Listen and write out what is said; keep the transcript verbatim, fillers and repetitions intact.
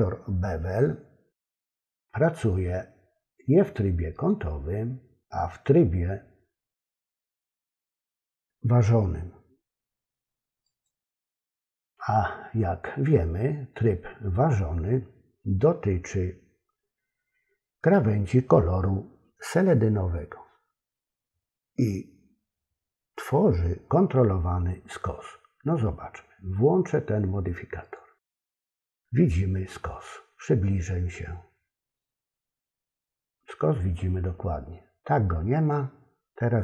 Bevel pracuje nie w trybie kątowym, a w trybie ważonym. A jak wiemy, tryb ważony dotyczy krawędzi koloru seledynowego i tworzy kontrolowany skos. No zobaczmy, włączę ten modyfikator. Widzimy skos, przybliżę się. Skos widzimy dokładnie. Tak go nie ma. Teraz